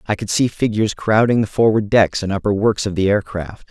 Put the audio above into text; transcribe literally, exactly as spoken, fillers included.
I could see figures crowding the forward decks and upper works of the aircraft.